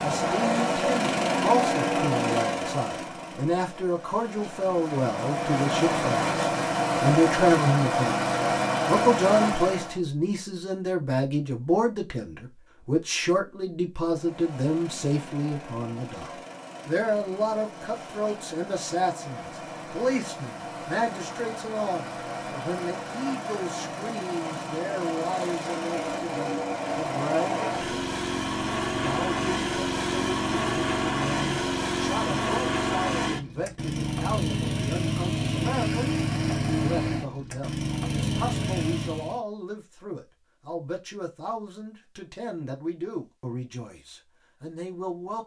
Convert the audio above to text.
also came alongside, and after a cordial farewell to the shipwrights and their traveling attendants, Uncle John placed his nieces and their baggage aboard the tender, which shortly deposited them safely upon the dock. There are a lot of cutthroats and assassins, policemen, magistrates and all, but when the eagle screams, there lies a shot a broadside of invective Italian of the unconscious American, and left the hotel. It's possible we shall all live through it. I'll bet you 1,000 to 10 that we do, rejoice, and they will welcome